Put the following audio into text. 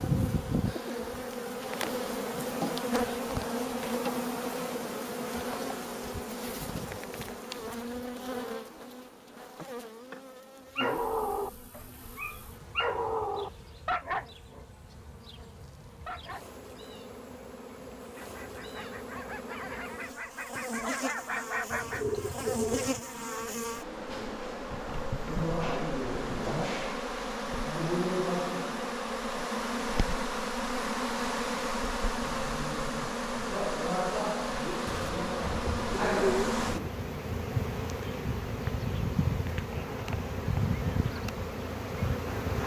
(no speech)